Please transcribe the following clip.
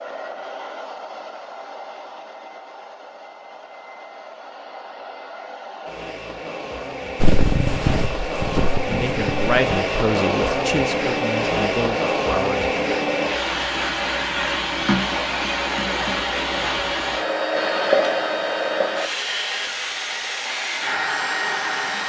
Make it bright and cozy with chintz curtains and bowls of flowers.